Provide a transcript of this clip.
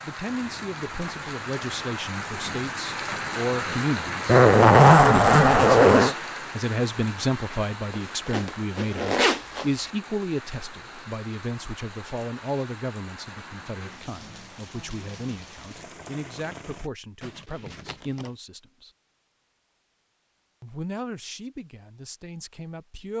The tendency of the principle of legislation for states or communities in the United States, as it has been exemplified by the experiment we have made of it, is equally attested by the events which have befallen all other governments of the confederate kind, of which we have any account, in exact proportion to its prevalence in those systems. Whenever she began, the stains came up pure.